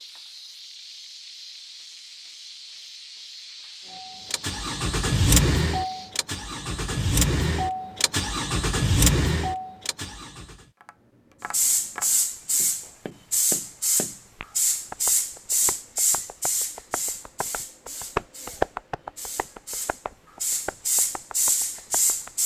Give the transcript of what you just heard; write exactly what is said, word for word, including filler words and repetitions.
(no speech)